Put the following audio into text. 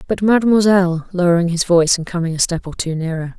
But mademoiselle, lowering his voice and coming a step or two nearer,